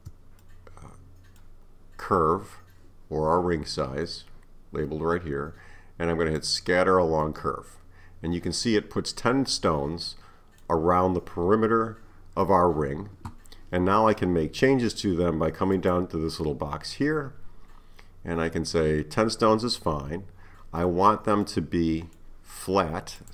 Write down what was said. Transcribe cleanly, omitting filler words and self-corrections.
curve, or our ring size, labeled right here, and I'm going to hit scatter along curve. And you can see it puts 10 stones around the perimeter of our ring. And now I can make changes to them by coming down to this little box here, and I can say 10 stones is fine. I want them to be flat,